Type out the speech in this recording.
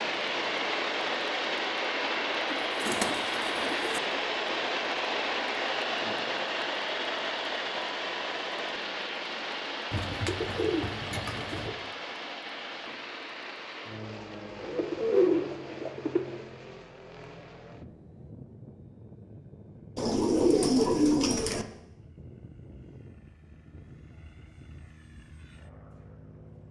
(no speech)